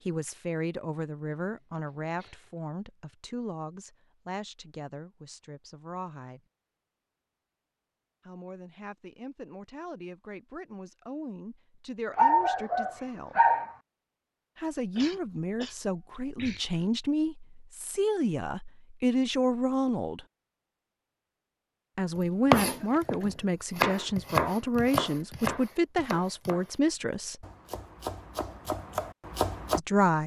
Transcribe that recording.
He was ferried over the river on a raft formed of 2 logs lashed together with strips of rawhide. How more than half the infant mortality of Great Britain was owing to their unrestricted sale. Has a year of marriage so greatly changed me? Celia, it is your Ronald. As we went, Margaret was to make suggestions for alterations which would fit the house for its mistress. Dry.